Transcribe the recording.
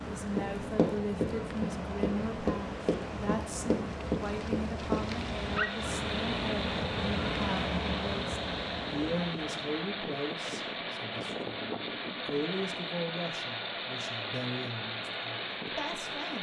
His legs are lifted from his grim repast. That's it, wiping it upon the hair of the slain earth in the cabin he lives in. Here in this holy place, said the stranger, holiest of all Russia, we shall bury our most holy. That's right.